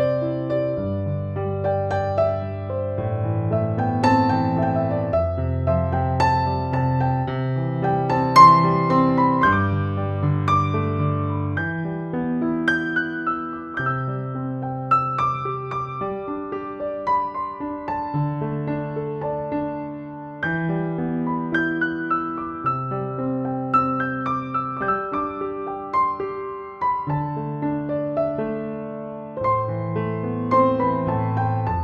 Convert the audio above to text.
(no speech)